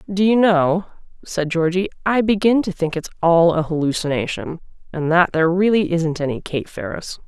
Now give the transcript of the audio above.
"Do you know," said Georgie, "I begin to think it's all a hallucination, and that there really isn't any Kate Ferris."